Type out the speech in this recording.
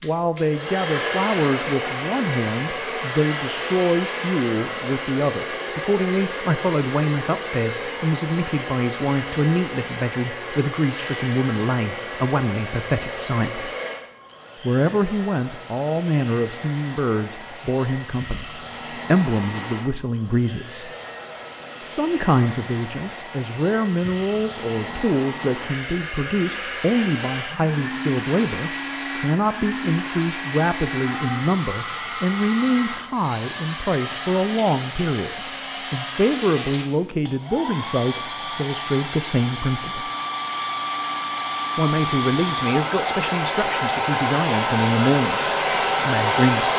While they gather flowers with one hand, they destroy fuel with the other. Accordingly, I followed Weymouth upstairs and was admitted by his wife to a neat little bedroom where the grief-stricken woman lay, a wanningly pathetic sight. Wherever he went, all manner of singing birds bore him company, emblems of the whistling breezes. Some kinds of agents, as rare minerals or tools that can be produced only by highly skilled labor, cannot be increased rapidly in number and remain high in price for a long period. And favorably located building sites illustrate the same principle. My mate who relieves me has got special instructions to keep his eye open in the morning. The man grinned.